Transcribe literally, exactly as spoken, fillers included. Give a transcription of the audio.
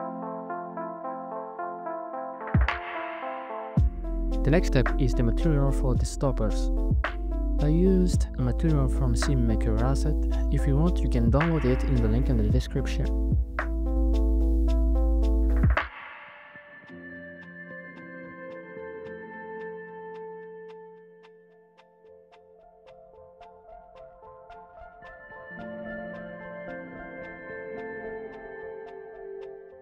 The next step is the material for the stoppers. I used a material from SimMaker Asset. If you want, you can download it in the link in the description.